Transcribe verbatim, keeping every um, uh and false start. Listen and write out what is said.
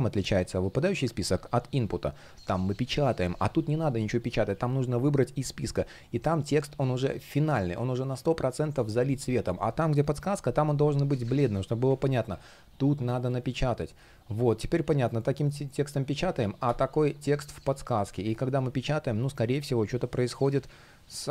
отличается выпадающий список от инпута. Там мы печатаем, а тут не надо ничего печатать, там нужно выбрать из списка. И там текст, он уже финальный, он уже на сто процентов залит цветом. А там, где подсказка, там он должен быть бледным, чтобы было понятно. Тут надо напечатать. Вот, теперь понятно, таким текстом печатаем, а такой текст в подсказке. И когда мы печатаем, ну, скорее всего, что-то происходит с